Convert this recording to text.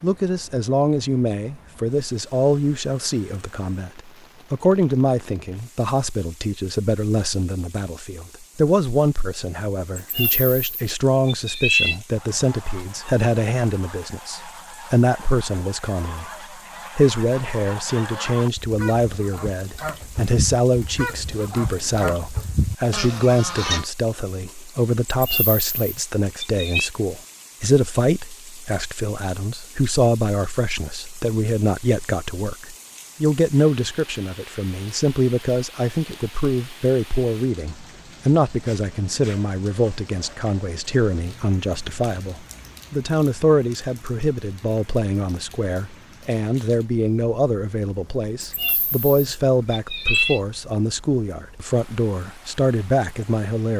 Look at us as long as you may, for this is all you shall see of the combat. According to my thinking, the hospital teaches a better lesson than the battlefield. There was one person, however, who cherished a strong suspicion that the centipedes had had a hand in the business, and that person was Conway. His red hair seemed to change to a livelier red, and his sallow cheeks to a deeper sallow, as we glanced at him stealthily over the tops of our slates the next day in school. "Is it a fight?" asked Phil Adams, who saw by our freshness that we had not yet got to work. "You'll get no description of it from me, simply because I think it would prove very poor reading, and not because I consider my revolt against Conway's tyranny unjustifiable. The town authorities had prohibited ball playing on the square, and, there being no other available place, the boys fell back perforce on the schoolyard. The front door started back at my hilarious